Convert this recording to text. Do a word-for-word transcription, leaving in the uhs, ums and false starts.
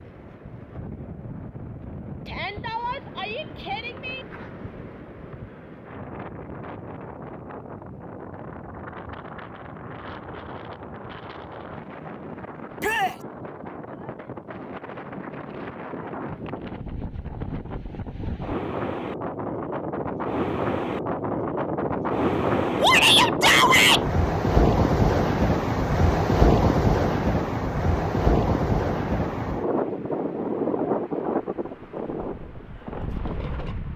ten dollars? Are you kidding me?